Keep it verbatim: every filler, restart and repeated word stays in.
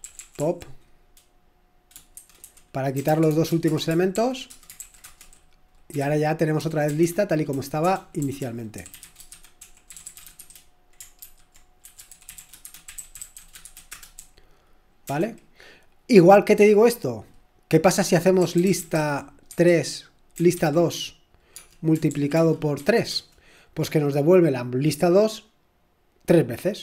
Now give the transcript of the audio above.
Pop. Para quitar los dos últimos elementos. Y ahora ya tenemos otra vez lista tal y como estaba inicialmente. ¿Vale? Igual que te digo esto, ¿qué pasa si hacemos lista tres, lista dos multiplicado por tres? Pues que nos devuelve la lista dos tres veces.